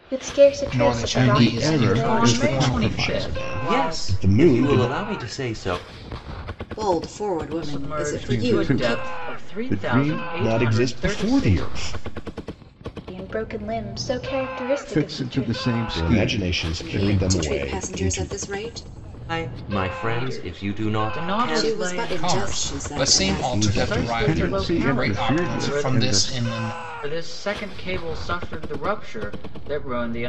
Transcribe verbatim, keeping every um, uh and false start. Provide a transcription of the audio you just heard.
It scares the trust of the error is the concept. Yes, the moon. If you will allow me to say so. Bold, forward women, is it for you? The dream that exists before the Earth. And broken limbs, so characteristic. Fits into the same scheme. Their imaginations carried them away. To treat passengers at this rate? I, my friends, if you do not, she was but in just but seem altogether derived their great options from this in for this second cable suffered the rupture that ruined the